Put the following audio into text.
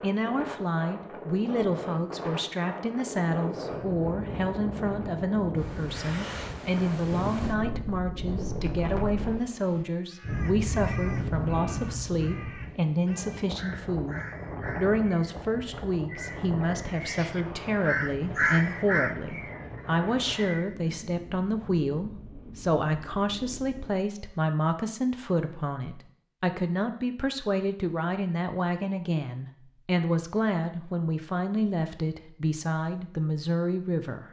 In our flight, we little folks were strapped in the saddles or held in front of an older person, and in the long night marches to get away from the soldiers, we suffered from loss of sleep and insufficient food. During those first weeks, he must have suffered terribly and horribly. I was sure they stepped on the wheel, so I cautiously placed my moccasined foot upon it. I could not be persuaded to ride in that wagon again, and was glad when we finally left it beside the Missouri River.